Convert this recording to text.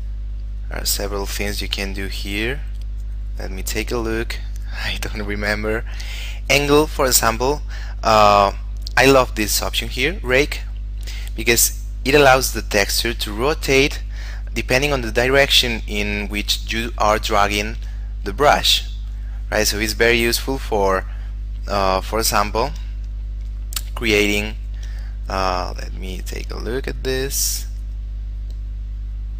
There are several things you can do here. Let me take a look. I don't remember. Angle, for example, I love this option here, rake, because it allows the texture to rotate depending on the direction in which you are dragging the brush, right? So it's very useful for example, creating let me take a look at this.